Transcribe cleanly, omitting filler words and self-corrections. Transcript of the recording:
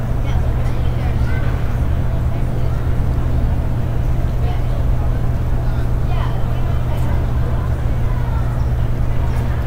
(no speech)